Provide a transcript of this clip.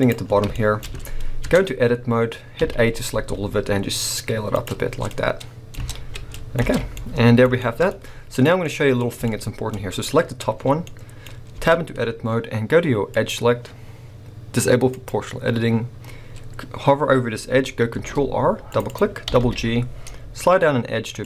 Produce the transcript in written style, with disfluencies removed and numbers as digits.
at the bottom here. Go into edit mode, hit A to select all of it, and just scale it up a bit like that. Okay, and there we have that. So now I'm going to show you a little thing that's important here. So select the top one, tab into edit mode, and go to your edge select, disable proportional editing, hover over this edge, go Control R, double click, double G, slide down an edge to